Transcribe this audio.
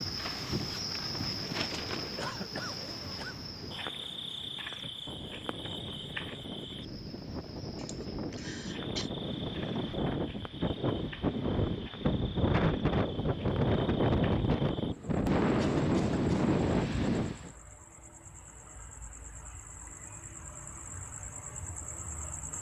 (no speech)